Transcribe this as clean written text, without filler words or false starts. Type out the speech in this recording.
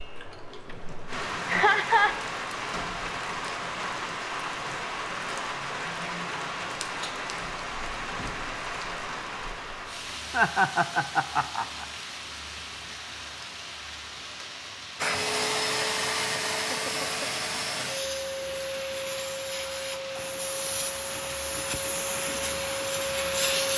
(no speech)